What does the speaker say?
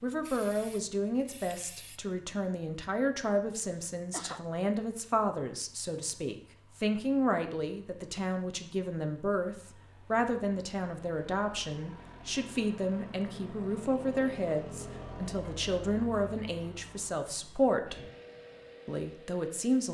Riverboro was doing its best to return the entire tribe of Simpsons to the land of its fathers, so to speak, thinking rightly that the town which had given them birth, rather than the town of their adoption, should feed them and keep a roof over their heads until the children were of an age for self-support. Though it seems a